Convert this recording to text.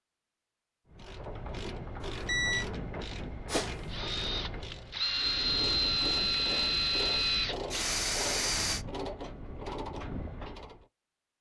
(no speech)